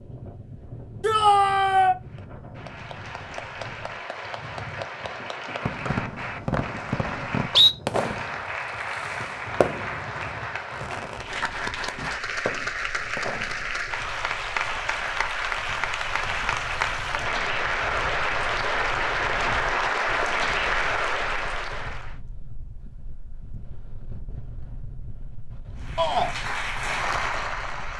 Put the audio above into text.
(no speech)